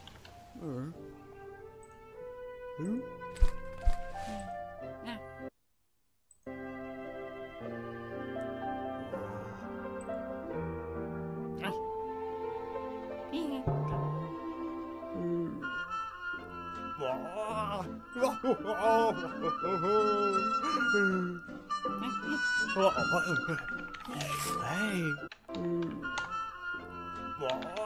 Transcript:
Hey.